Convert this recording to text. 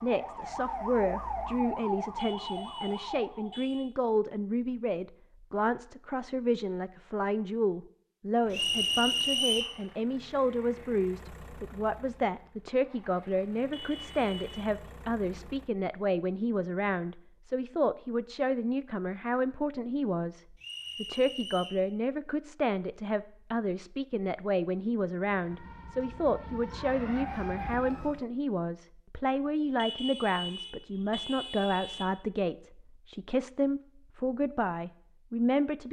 Next, a soft whir drew Ellie's attention, and a shape in green and gold and ruby red glanced across her vision like a flying jewel. Lois had bumped her head, and Emmy's shoulder was bruised. But what was that? The turkey gobbler never could stand it to have others speak in that way when he was around, so he thought he would show the newcomer how important he was. The turkey gobbler never could stand it to have others speak in that way when he was around, so he thought he would show the newcomer how important he was. Play where you like in the grounds, but you must not go outside the gate. She kissed them for goodbye. Remember to